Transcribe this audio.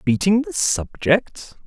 beating the subject?